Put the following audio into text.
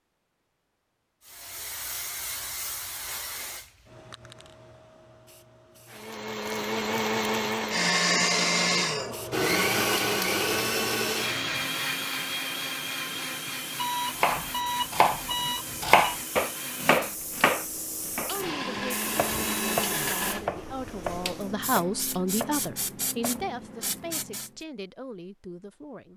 House on the other. In depth, the space extended only to the flooring.